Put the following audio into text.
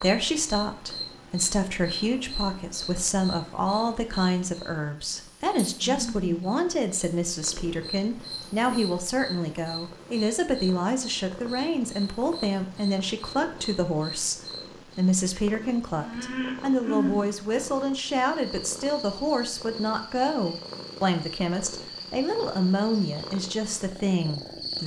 There she stopped and stuffed her huge pockets with some of all the kinds of herbs. "That is just what he wanted," said Mrs. Peterkin. "Now he will certainly go." Elizabeth Eliza shook the reins and pulled them, and then she clucked to the horse, and Mrs. Peterkin clucked, and the little boys whistled and shouted, but still the horse would not go. Blamed the chemist. A little ammonia is just the thing.